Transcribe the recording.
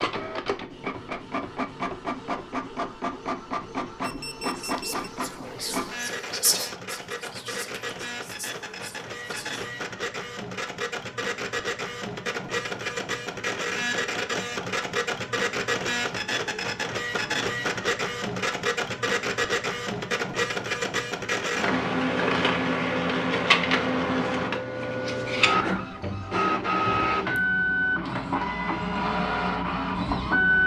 (no speech)